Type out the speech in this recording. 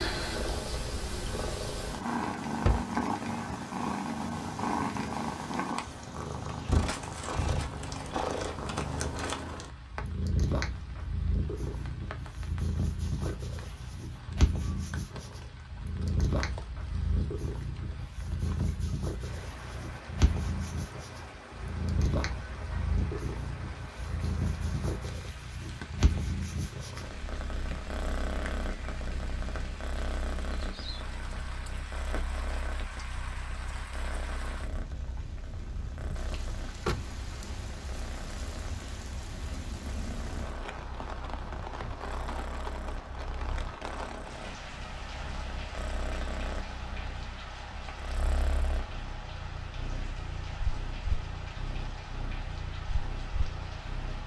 (no speech)